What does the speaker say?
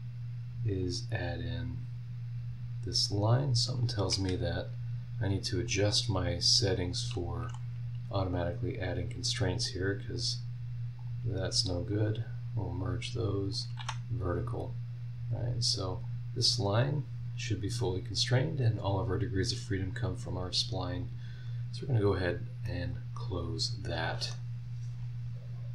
is add in this line. Something tells me that I need to adjust my settings for automatically adding constraints here, because that's no good. We'll merge those vertical. Alright, so this line should be fully constrained, and all of our degrees of freedom come from our spline. So we're going to go ahead and close that.